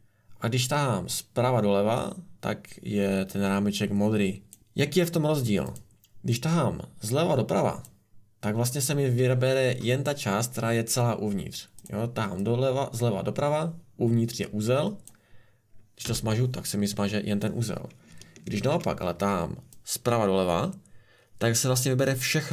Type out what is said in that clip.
A když tahám zprava doleva, tak je ten rámeček modrý. Jaký je v tom rozdíl? Když tahám zleva doprava, tak vlastně se mi vybere jen ta část, která je celá uvnitř. Jo, tahám zleva doprava, uvnitř je uzel. Když to smažu, tak se mi smaže jen ten uzel. Když naopak ale tahám zprava doleva, tak se vlastně vybere všechno.